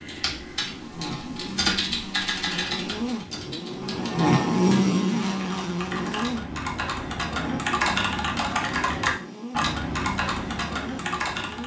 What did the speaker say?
(no speech)